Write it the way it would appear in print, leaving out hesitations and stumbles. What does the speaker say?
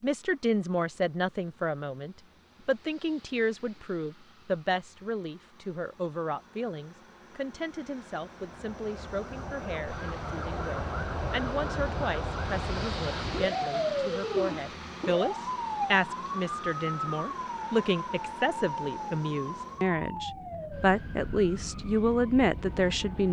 Mr. Dinsmore said nothing for a moment, but thinking tears would prove the best relief to her overwrought feelings, contented himself with simply stroking her hair in a soothing way, and once or twice pressing his lips gently to her forehead. "Phyllis?" asked Mr. Dinsmore, looking excessively amused. "Marriage. But at least you will admit that there should be